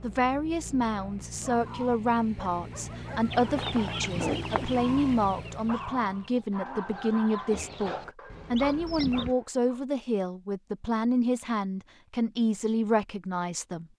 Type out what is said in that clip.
The various mounds, circular ramparts, and other features are plainly marked on the plan given at the beginning of this book, and anyone who walks over the hill with the plan in his hand can easily recognize them.